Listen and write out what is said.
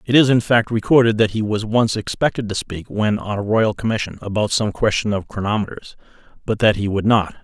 It is in fact recorded that he was once expected to speak when on a royal commission about some question of chronometers, but that he would not,